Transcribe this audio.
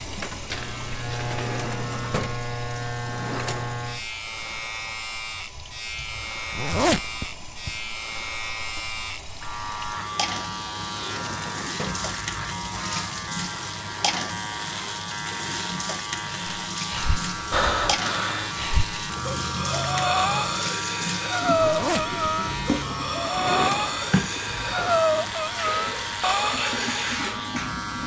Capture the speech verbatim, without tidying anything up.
(no speech)